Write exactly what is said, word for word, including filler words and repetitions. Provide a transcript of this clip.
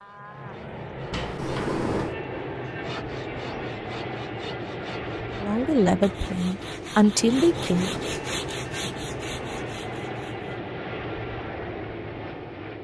Along the level plain until they came